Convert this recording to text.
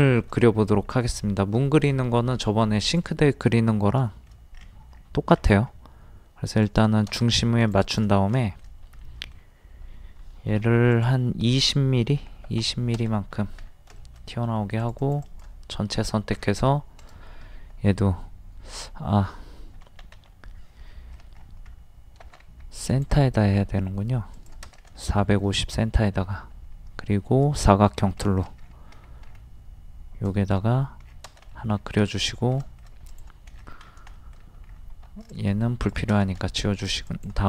그려보도록 하겠습니다. 문 그리는 거는 저번에 싱크대 그리는 거랑 똑같아요. 그래서 일단은 중심에 맞춘 다음에 얘를 한 20mm만큼 튀어나오게 하고 전체 선택해서 얘도 센터에다 해야 되는군요. 450 센터에다가, 그리고 사각형 툴로 여기에다가 하나 그려주시고 얘는 불필요하니까 지워주시고